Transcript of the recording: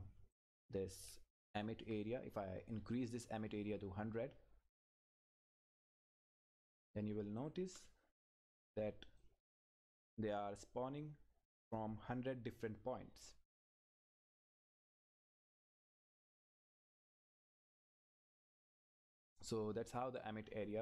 this emit area. If I increase this emit area to 100, then you will notice that they are spawning from 100 different points. So that's how the emit area